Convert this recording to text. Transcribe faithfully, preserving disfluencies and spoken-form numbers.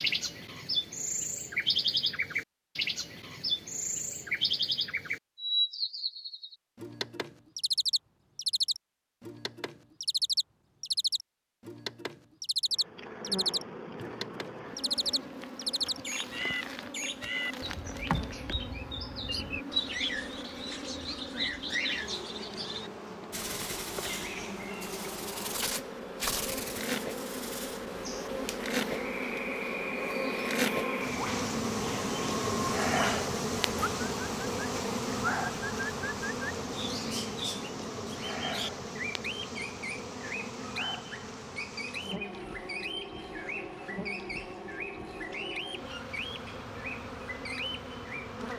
(no speech)